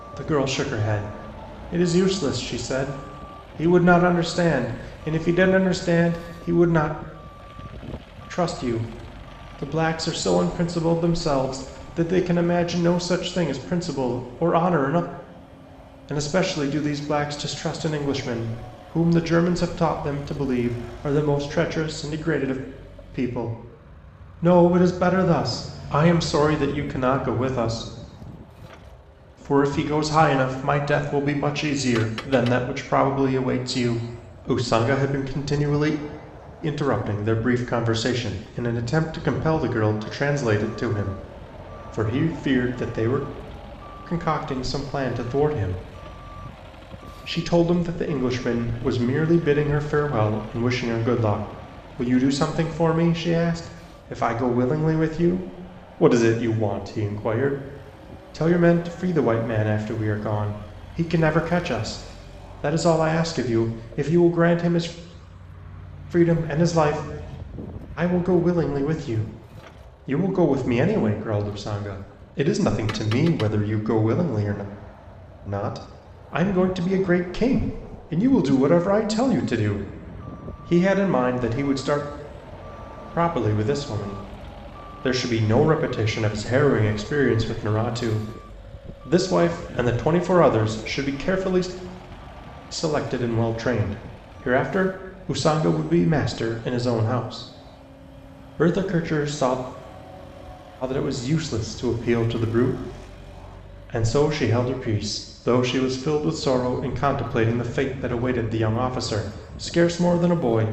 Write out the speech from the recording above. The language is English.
The girl shook her head. "It is useless," she said. "He would not understand, and if he did understand, he would not trust you. The blacks are so unprincipled themselves that they can imagine no such thing as principle or honor enough. And especially do these blacks distrust an Englishman, whom the Germans have taught them to believe are the most treacherous and degraded of people. No, it is better thus. I am sorry that you cannot go with us. For if he goes high enough, my death will be much easier than that which probably awaits you." Usanga had been continually interrupting their brief conversation in an attempt to compel the girl to translate it to him, for he feared that they were concocting some plan to thwart him. She told him that the Englishman was merely bidding her farewell and wishing her good luck. "Will you do something for me?" she asked. "If I go willingly with you?" "What is it you want?" he inquired. "Tell your men to free the white man after we are gone. He can never catch us. That is all I ask of you. If you will grant him his freedom and his life, I will go willingly with you." "You will go with me anyway," growled Usanga. "It is nothing to me whether you go willingly or not. I am going to be a great king, and you will do whatever I tell you to do." He had in mind that he would start properly with this woman. There should be no repetition of his harrowing experience with Naratu. This wife and the 24 others should be carefully selected and well trained. Hereafter, Usanga would be master in his own house. Bertha Kircher saw that it was useless to appeal to the brute, and so she held her peace, though she was filled with sorrow in contemplating the fate that awaited the young officer, scarce more than a boy,